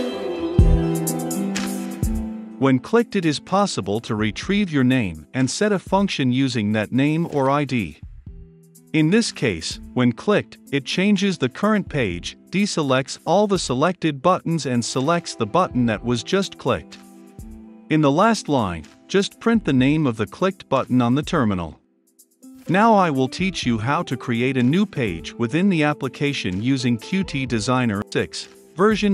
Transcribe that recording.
When clicked, it is possible to retrieve your name and set a function using that name or ID. In this case, when clicked, it changes the current page, deselects all the selected buttons and selects the button that was just clicked. In the last line, just print the name of the clicked button on the terminal. Now I will teach you how to create a new page within the application using Qt Designer 6 version